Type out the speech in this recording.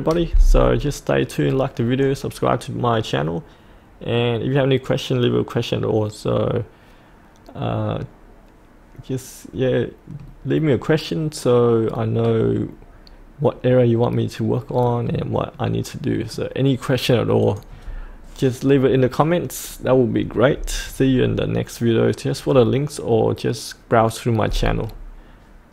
everybody, so just stay tuned, like the video, subscribe to my channel, and if you have any question, leave a question also. Leave me a question so I know what area you want me to work on and what I need to do. So any question at all, just leave it in the comments. That would be great. See you in the next video. Just for the links or just browse through my channel.